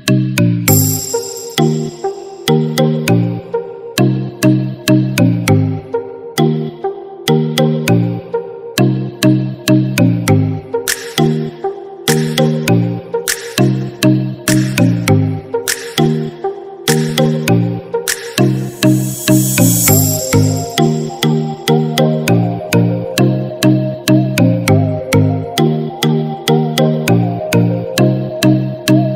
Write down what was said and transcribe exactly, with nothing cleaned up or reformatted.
(no speech)